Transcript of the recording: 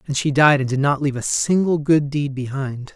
and she died and did not leave a single good deed behind.